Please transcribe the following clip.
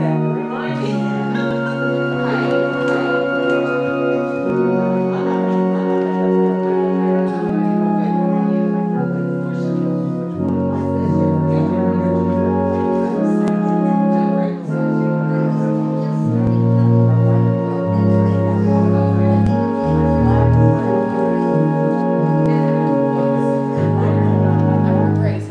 (no speech)